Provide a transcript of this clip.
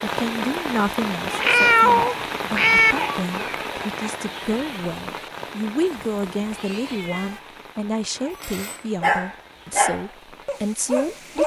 I can do nothing else except but attack them. It is the girl way. You will go against the little one, and I shall take the other. So, and soon the